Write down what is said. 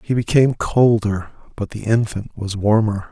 He became colder, but the infant was warmer.